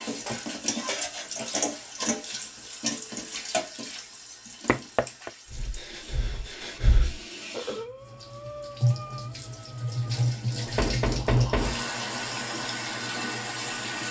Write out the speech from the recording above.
(no speech)